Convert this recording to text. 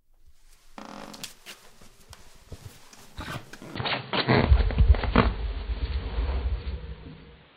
(no speech)